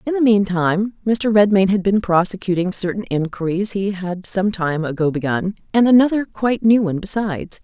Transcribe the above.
In the meantime, Mr. Redmain had been prosecuting certain inquiries he had some time ago begun, and another quite new one besides.